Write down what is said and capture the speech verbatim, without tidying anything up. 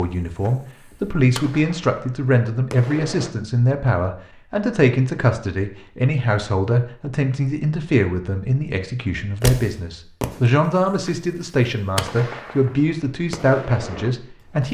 uniform, the police would be instructed to render them every assistance in their power and to take into custody any householder attempting to interfere with them in the execution of their business. The gendarme assisted the station master to abuse the two stout passengers, and he